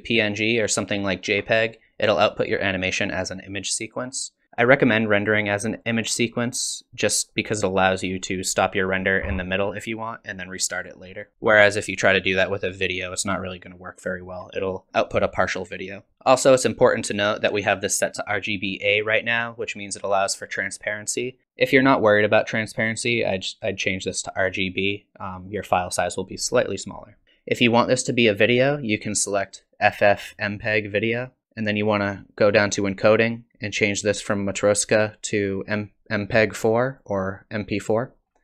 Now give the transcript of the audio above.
PNG or something like JPEG, it'll output your animation as an image sequence. I recommend rendering as an image sequence just because it allows you to stop your render in the middle if you want and then restart it later. Whereas if you try to do that with a video, it's not really going to work very well. It'll output a partial video. Also, it's important to note that we have this set to RGBA right now, which means it allows for transparency. If you're not worried about transparency, I'd change this to RGB. Your file size will be slightly smaller. If you want this to be a video, you can select FFmpeg video. And then you want to go down to encoding and change this from Matroska to MPEG-4 or MP4.